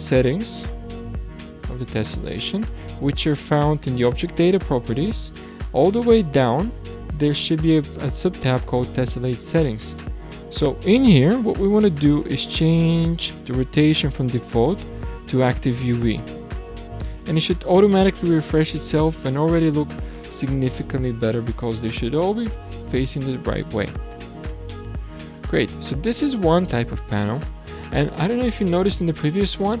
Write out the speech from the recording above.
settings of the tessellation, which are found in the object data properties. All the way down, there should be a sub-tab called tessellate settings. So in here, what we want to do is change the rotation from default to active UV. And it should automatically refresh itself and already look significantly better because they should all be facing the right way. Great, so this is one type of panel. And I don't know if you noticed in the previous one,